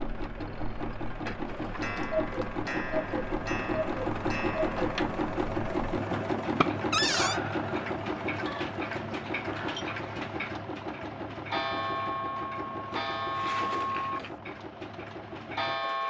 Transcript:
(no speech)